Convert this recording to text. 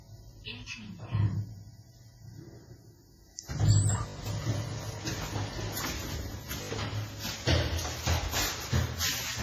(no speech)